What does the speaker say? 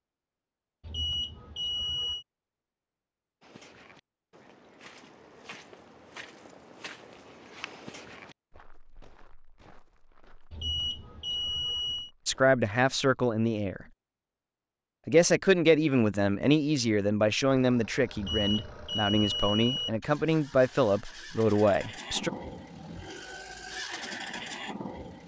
Described a half circle in the air. I guess I couldn't get even with them any easier than by showing them the trick, he grinned, mounting his pony, and accompanied by Philip, rode away.